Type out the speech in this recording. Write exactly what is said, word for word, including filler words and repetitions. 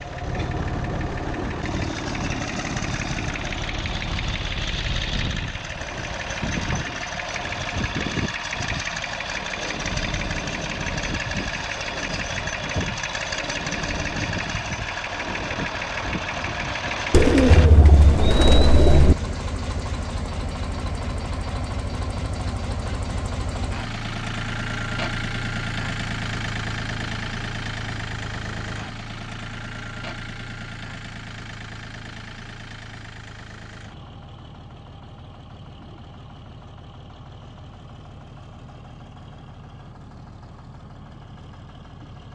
(no speech)